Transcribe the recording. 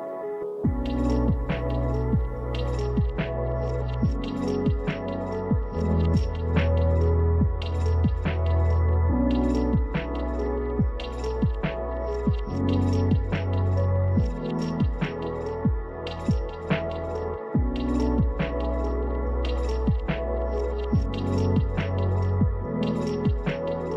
(no speech)